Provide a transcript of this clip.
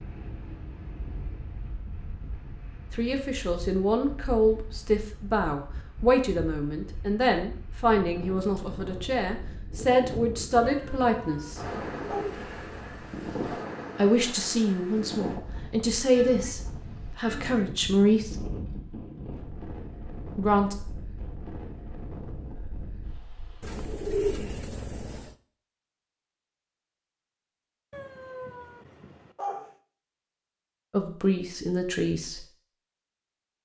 Three officials in one cold, stiff bow waited a moment, and then, finding he was not offered a chair, said with studied politeness, "I wish to see you once more, and to say this. Have courage, Maurice." Grant. Of breeze in the trees.